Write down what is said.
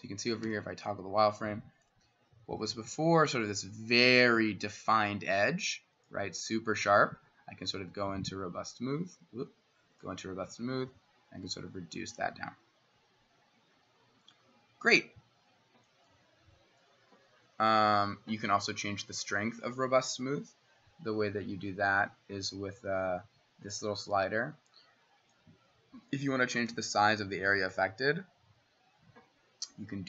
You can see over here if I toggle the wireframe, what was before sort of this very defined edge, right, super sharp, I can sort of go into robust smooth, I can sort of reduce that down. Great. You can also change the strength of robust smooth. The way that you do that is with this little slider. If you want to change the size of the area affected, you can